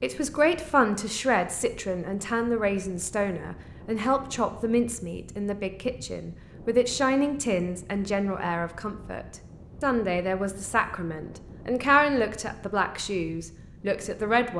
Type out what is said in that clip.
It was great fun to shred citron and tan the raisin stoner and help chop the mincemeat in the big kitchen, with its shining tins and general air of comfort. Sunday there was the sacrament, and Karen looked at the black shoes, looked at the red